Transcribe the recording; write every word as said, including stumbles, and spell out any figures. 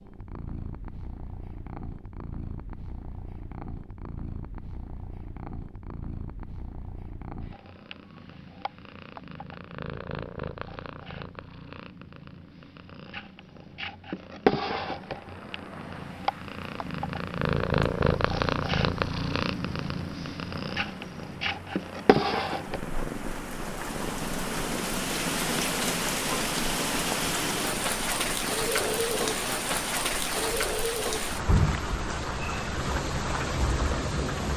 (no speech)